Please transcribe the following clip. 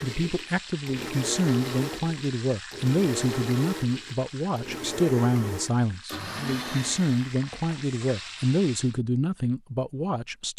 The people actively concerned went quietly to work, and those who could do nothing but watch stood around in silence. The concerned went quietly to work, and those who could do nothing but watch stood